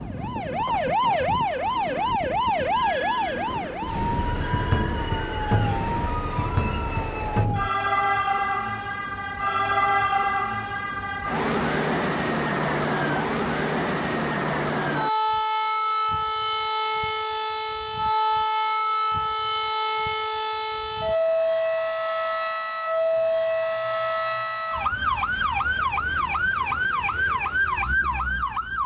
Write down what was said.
(no speech)